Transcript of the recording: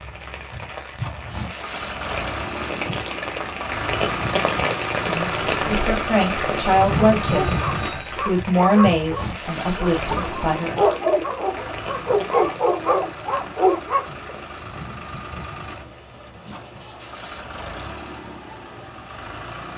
With her frank child-like kiss, he was more amazed and uplifted by her.